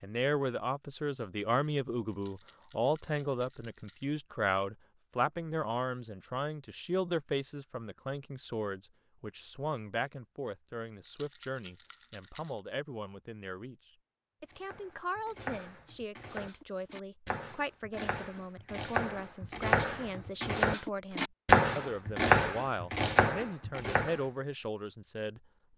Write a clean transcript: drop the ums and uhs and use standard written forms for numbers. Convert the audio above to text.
and there were the officers of the army of Oogaboo, all tangled up in a confused crowd, flapping their arms and trying to shield their faces from the clanking swords, which swung back and forth during the swift journey and pummeled everyone within their reach. "It's Captain Carlton!" she exclaimed joyfully, quite forgetting for the moment her torn dress and scratched hands as she ran toward him. Other of them for a while, and then he turned his head over his shoulders and said,